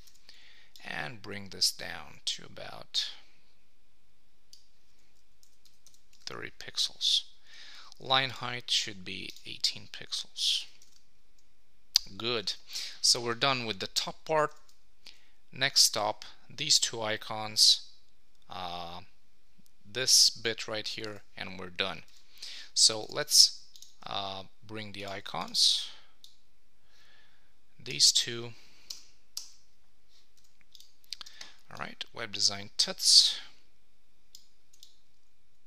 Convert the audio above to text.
and bring this down to about 30 pixels. Line height should be 18 pixels. Good. So we're done with the top part. Next stop, these two icons, this bit right here, and we're done. So let's bring the icons, these two. All right, web design tuts.